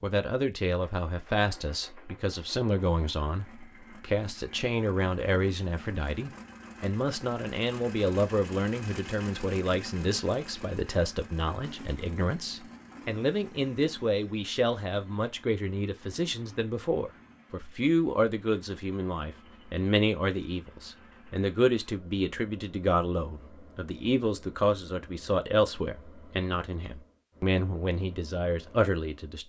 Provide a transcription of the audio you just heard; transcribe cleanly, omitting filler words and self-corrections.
Or that other tale of how Hephaestus, because of similar goings-on, casts a chain around Ares and Aphrodite? And must not an animal be a lover of learning who determines what he likes and dislikes by the test of knowledge and ignorance? And living in this way we shall have much greater need of physicians than before. For few are the goods of human life, and many are the evils. And the good is to be attributed to God alone. Of the evils the causes are to be sought elsewhere, and not in him. Man when he desires utterly to destroy